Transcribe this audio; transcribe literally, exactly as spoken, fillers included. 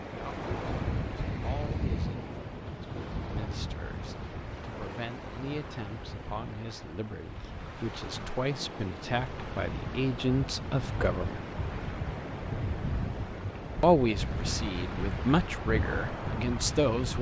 all his ministers to prevent any attempts upon his liberty, which has twice been attacked by the agents of government. Always proceed with much rigor against those who